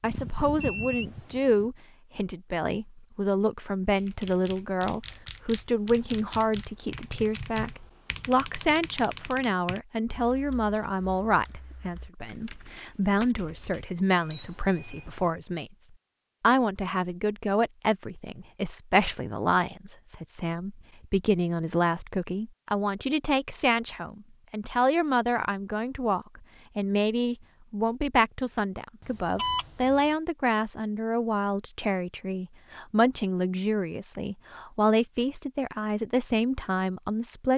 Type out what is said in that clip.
I suppose it wouldn't do, hinted Billy, with a look from Ben to the little girl, who stood winking hard to keep the tears back. "Lock Sanch up for an hour and tell your mother I'm all right," answered Ben, bound to assert his manly supremacy before his mates. "I want to have a good go at everything, especially the lions," said Sam, beginning on his last cookie. "I want you to take Sanch home and tell your mother I'm going to walk, and maybe won't be back till sundown." Above, they lay on the grass under a wild cherry tree, munching luxuriously, while they feasted their eyes at the same time on the splendid